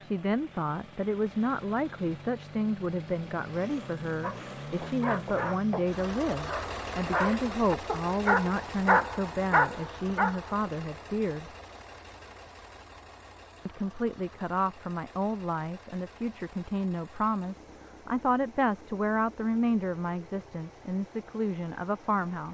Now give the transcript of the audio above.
She then thought that it was not likely such things would have been got ready for her if she had but one day to live, and began to hope all would not turn out so bad as she and her father had feared. Completely cut off from my old life, and the future contained no promise, I thought it best to wear out the remainder of my existence in the seclusion of a farmhouse.